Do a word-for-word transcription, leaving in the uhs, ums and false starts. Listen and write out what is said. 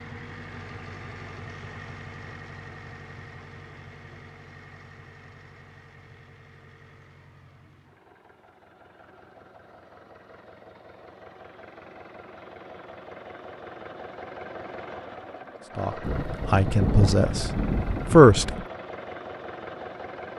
Stock I can possess. First,